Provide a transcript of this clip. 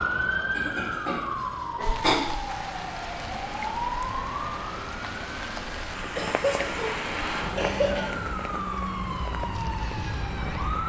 (no speech)